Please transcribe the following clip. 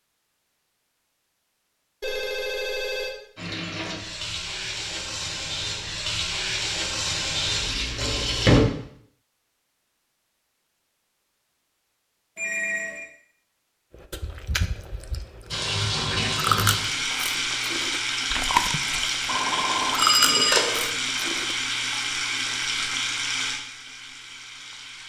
(no speech)